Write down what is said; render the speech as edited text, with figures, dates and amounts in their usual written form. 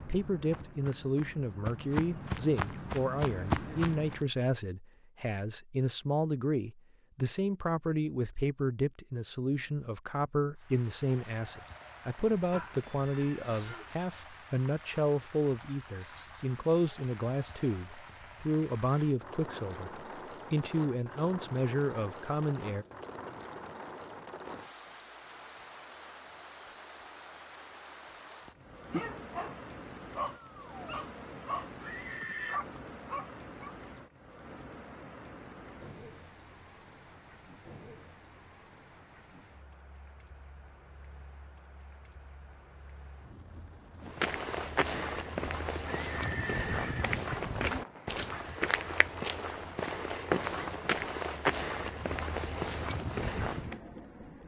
Paper dipped in a solution of mercury, zinc, or iron in nitrous acid has, in a small degree, the same property with paper dipped in a solution of copper in the same acid. I put about the quantity of half a nutshell full of ether, enclosed in a glass tube, through a body of quicksilver, into an ounce measure of common air.